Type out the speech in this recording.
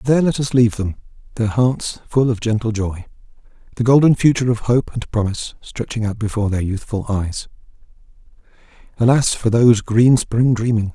There let us leave them, their hearts full of gentle joy, the golden future of hope and promise stretching out before their youthful eyes. Alas for those green spring dreaming,